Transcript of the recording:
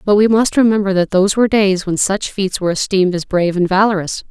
But we must remember that those were days when such feats were esteemed as brave and valorous.